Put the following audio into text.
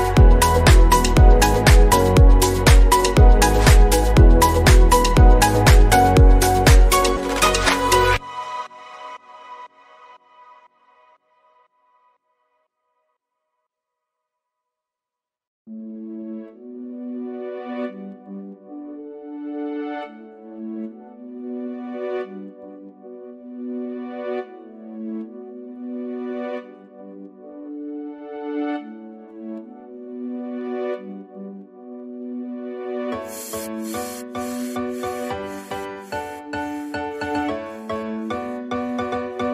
(no speech)